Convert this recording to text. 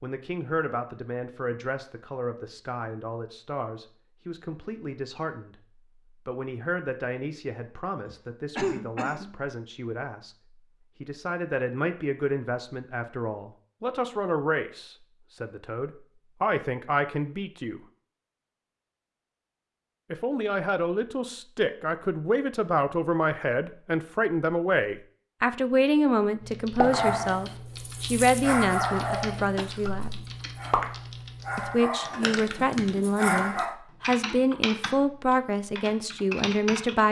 When the king heard about the demand for a dress the color of the sky and all its stars, he was completely disheartened. But when he heard that Dionysia had promised that this would be the last present she would ask, he decided that it might be a good investment after all. "Let us run a race," said the toad. "I think I can beat you. If only I had a little stick, I could wave it about over my head and frighten them away." After waiting a moment to compose herself, she read the announcement of her brother's relapse, with which you were threatened in London, has been in full progress against you under Mr.